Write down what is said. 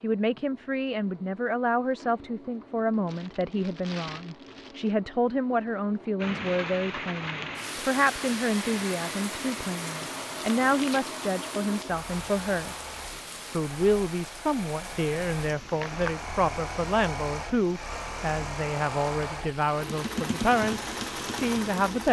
He would make him free and would never allow herself to think for a moment that he had been wrong. She had told him what her own feelings were very plainly, perhaps in her enthusiasm too plainly, and now he must judge for himself and for her. Food will be somewhat dear, and therefore very proper for landlords who, as they have already devoured most of the parents, seem to have the